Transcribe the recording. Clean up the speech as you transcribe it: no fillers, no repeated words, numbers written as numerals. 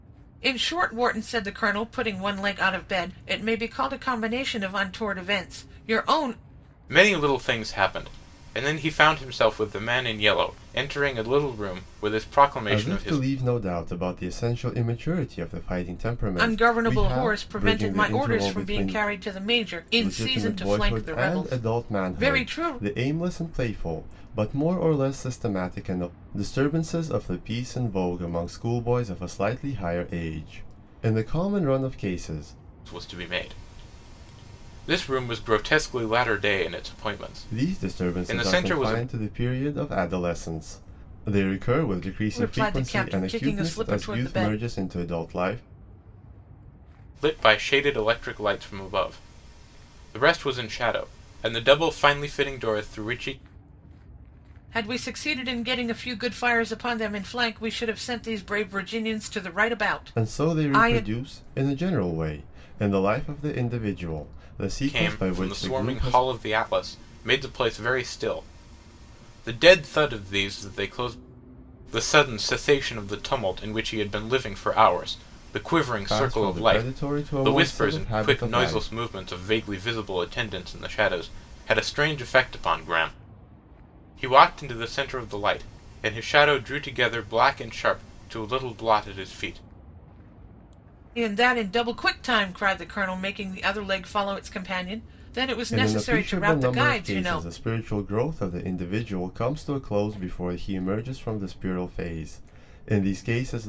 "In short, Wharton," said the colonel, putting one leg out of bed, "it may be called a combination of untoward events. Your own " Many little things happened, and then he found himself with the man in yellow, entering a little room with his proclamation of his... I wish to leave no doubt about the essential immaturity of the fighting temperament. Ungovernable horse prevented my orders from being carried to the major in season to flank the rebels. Adult manhood, very true. The aimless and playful, but more or less systematic and disturbances of the peace in vogue among schoolboys of a slightly higher age. In the common run of cases was to be made. This room was grotesquely latter-day in its appointments. These disturbances are confined to the period of adolescence. They recur with decreasing frequency and acuteness as youth merges into adult life. Lit by shaded electric lights from above. The rest was in shadow, and the double finely fitting doors through which he... Had we succeeded in getting a few good fires upon them in flank, we should have sent these brave Virginians to the right about. And so they reproduce, in a general way, in the life of the individual, the sequence by which the swarming hull of the Atlas made the place very still. The dead thud of these as they closed, the sudden cessation of the tumult in which he had been living for hours, the quivering circle of light, the whispers and quick noiseless movements of vaguely visible attendants in the shadows, had a strange effect upon Graham. He walked into the center of the light, and his shadow drew together black and sharp to a little blot at his feet. "And that in double quick time," cried the colonel, making the other leg follow its companion. "Then it was necessary to route the guides, you know." The spiritual growth of the individual comes to a close before he emerges from the spiral phase. In these cases